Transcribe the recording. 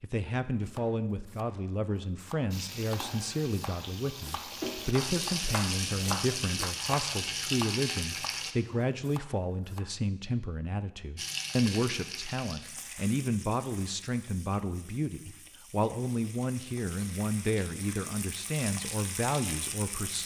If they happen to fall in with godly lovers and friends, they are sincerely godly with you. But if their companions are indifferent or hostile to true religion, they gradually fall into the same temper and attitude, and worship talent, and even bodily strength and bodily beauty, while only one here and one there either understands or values or pursues